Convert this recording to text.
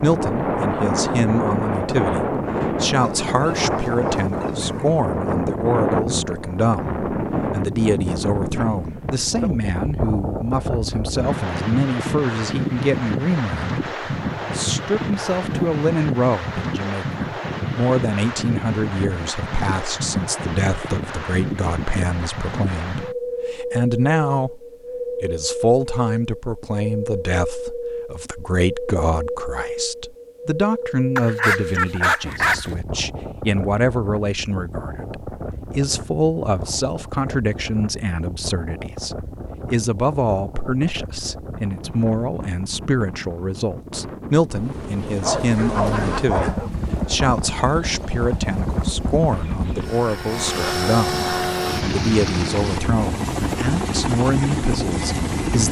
Milton, in his Hymn on the Nativity, shouts harsh puritanical scorn on the oracles stricken dumb, and the deities overthrown. The same man who muffles himself in as many furs as he can get in Greenland stripped himself to a linen robe in Jamaica. More than 1,800 years have passed since the death of the great god Pan was proclaimed, and now it is full time to proclaim the death of the great God Christ. The doctrine of the divinity of Jesus, which, in whatever relation regarded, is full of self-contradictions and absurdities, is above all pernicious in its moral and spiritual results. Milton, in his Hymn on the Nativity, shouts harsh puritanical scorn on the oracles stricken dumb, and the deities overthrown, and acts nor in epistles is